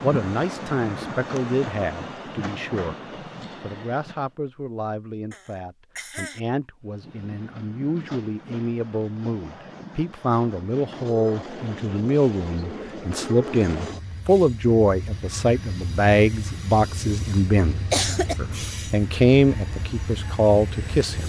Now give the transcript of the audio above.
What a nice time Speckle did have, to be sure, for the grasshoppers were lively and fat, and Ant was in an unusually amiable mood. Pete found a little hole into the mealroom and slipped in, full of joy at the sight of the bags, boxes, and bins, and came at the keeper's call to kiss him.